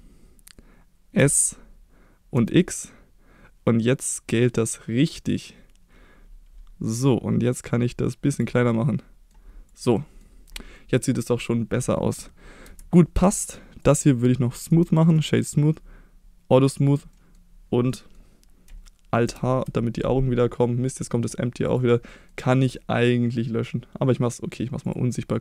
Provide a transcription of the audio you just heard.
S und X. Und jetzt scaled das richtig. So, und jetzt kann ich das ein bisschen kleiner machen. So, jetzt sieht es doch schon besser aus. Gut, passt. Das hier würde ich noch Smooth machen. Shade Smooth, Auto Smooth und Alt-H, damit die Augen wieder kommen. Mist, jetzt kommt das Empty auch wieder. Kann ich eigentlich löschen. Aber ich mache es, okay, ich mache es mal unsichtbar